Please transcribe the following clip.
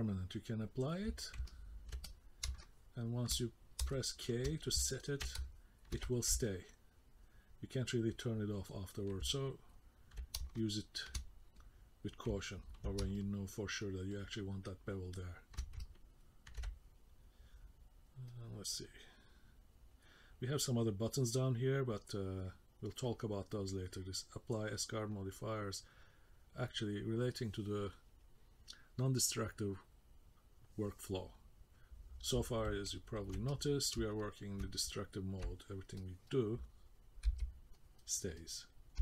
permanent. You can apply it, and once you press K to set it, it will stay. You can't really turn it off afterwards, so use it with caution, or when you know for sure that you actually want that bevel there. Let's see. We have some other buttons down here, but we'll talk about those later. This apply S-card modifiers, actually relating to the non-destructive workflow. So far, as you probably noticed, we are working in the destructive mode. Everything we do stays.